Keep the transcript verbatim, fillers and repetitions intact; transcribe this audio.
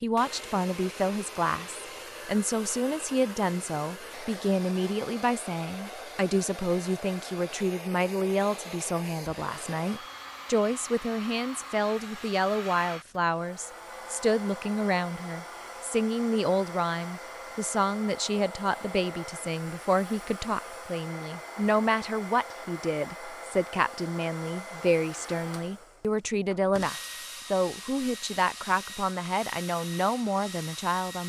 He watched Barnaby fill his glass, and so soon as he had done so, began immediately by saying, "I do suppose you think you were treated mightily ill to be so handled last night?" Joyce, with her hands filled with the yellow wildflowers, stood looking around her, singing the old rhyme, the song that she had taught the baby to sing before he could talk plainly. "No matter what he did," said Captain Manly very sternly, "you were treated ill enough, though who hit you that crack upon the head I know no more than the child on